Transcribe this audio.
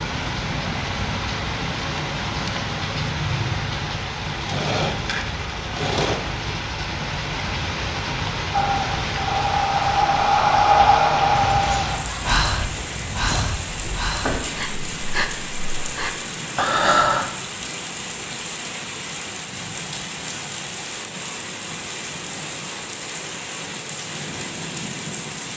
(no speech)